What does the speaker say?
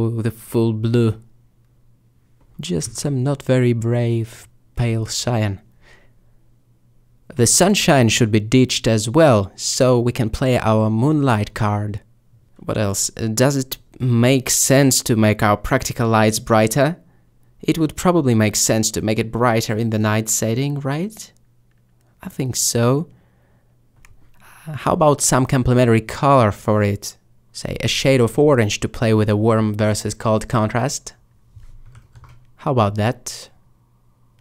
the full blue. Just some not very brave pale cyan. The sunshine should be ditched as well, so we can play our moonlight card. What else? Does it make sense to make our practical lights brighter? It would probably make sense to make it brighter in the night setting, right? I think so. How about some complementary color for it? Say a shade of orange to play with a warm versus cold contrast? How about that?